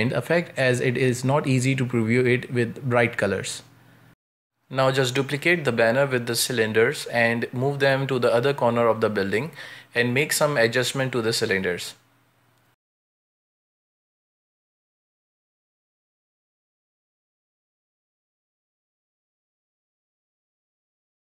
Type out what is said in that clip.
effect, as it is not easy to preview it with bright colors. Now just duplicate the banner with the cylinders and move them to the other corner of the building and make some adjustment to the cylinders.